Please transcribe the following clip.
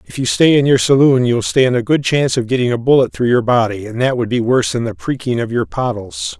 If you stay in your saloon, you'll stand a good chance of getting a bullet through your body, and that would be worse than the preaking of your pottles.